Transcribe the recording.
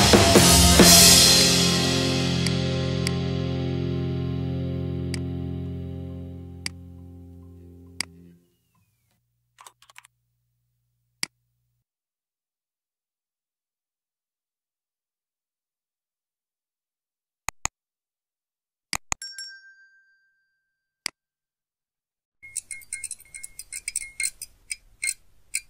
(no speech)